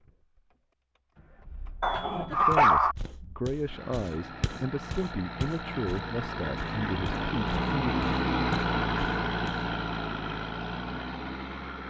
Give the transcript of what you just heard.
Fairness, grayish eyes, and a skimpy, immature moustache under his cheeks indicated